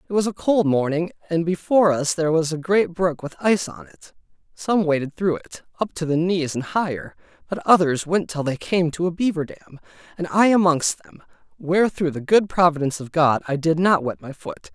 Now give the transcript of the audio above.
It was a cold morning, and before us there was a great brook with ice on it. Some waded through it, up to the knees and higher, but others went till they came to a beaver dam, and I amongst them, where through the good providence of God I did not wet my foot,